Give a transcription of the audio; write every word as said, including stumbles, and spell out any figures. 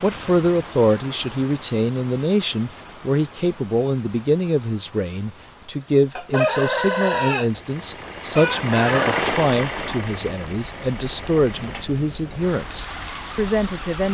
What further authority should he retain in the nation were he capable in the beginning of his reign to give in so signal an instance such manner of triumph to his enemies and discouragement to his adherents? Representative